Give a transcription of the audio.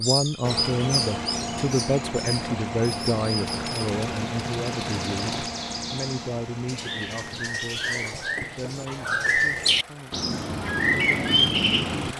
one after another, till the beds were emptied of those dying of cholera and every other disease. Many died immediately after being brought in, their names